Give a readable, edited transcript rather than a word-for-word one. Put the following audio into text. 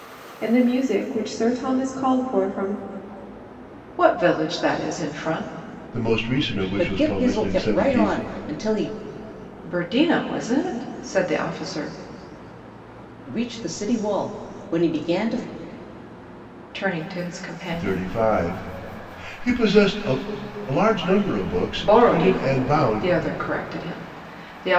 and the music which Sir Thomas called for from... What village that is in front? The most recent of which was published in 17... right on until he... Burdina, wasn't it? Said the officer. Reached the city wall when he began to... Turning to his companion. 35. He possessed a large number of books, borrowed and bound. The other corrected him.